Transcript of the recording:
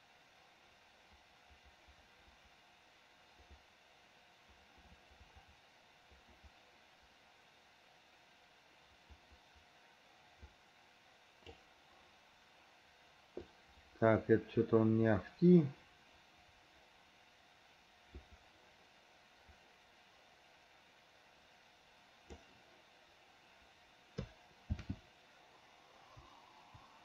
Так, это что-то он не ахти.